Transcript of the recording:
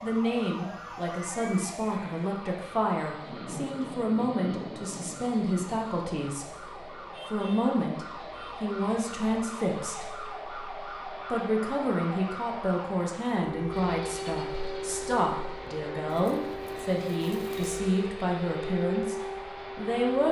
The name, like a sudden spark of electric fire, seemed for a moment to suspend his faculties. For a moment, he was transfixed. But recovering, he caught Belcor's hand and cried, "Stop! Stop, dear girl," said he, deceived by her appearance. "They were